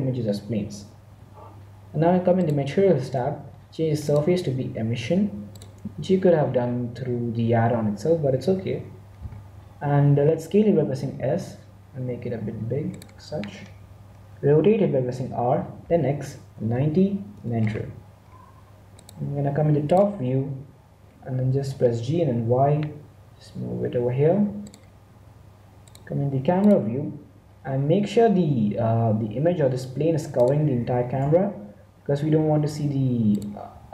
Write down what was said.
images as planes. And now I come in the Materials tab, change the surface to be emission, which you could have done through the add-on itself, but it's okay. And let's scale it by pressing S and make it a bit big, such. Rotate it by pressing R, then X, 90, and enter. I'm gonna come into top view and then just press G and then Y, just move it over here. Come in the camera view and make sure the image or this plane is covering the entire camera, because we don't want to see the